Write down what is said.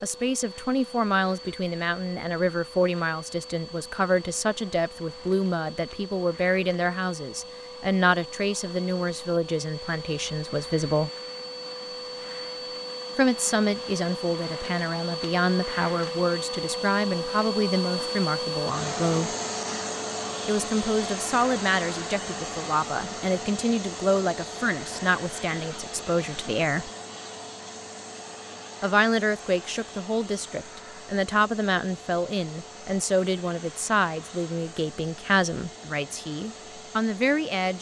A space of 24 miles between the mountain and a river 40 miles distant was covered to such a depth with blue mud that people were buried in their houses, and not a trace of the numerous villages and plantations was visible. From its summit is unfolded a panorama beyond the power of words to describe, and probably the most remarkable on the globe. It was composed of solid matters ejected with the lava, and it continued to glow like a furnace, notwithstanding its exposure to the air. A violent earthquake shook the whole district, and the top of the mountain fell in, and so did one of its sides, leaving a gaping chasm, writes he. On the very edge